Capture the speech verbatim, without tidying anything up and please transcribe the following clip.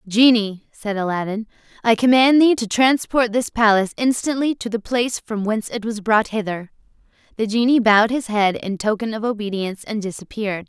"Genie," said Aladdin, "I command thee to transport this palace instantly to the place from whence it was brought hither." The genie bowed his head in token of obedience and disappeared.